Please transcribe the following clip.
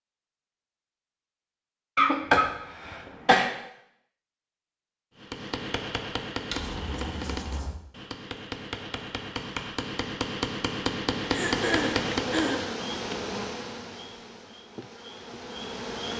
(no speech)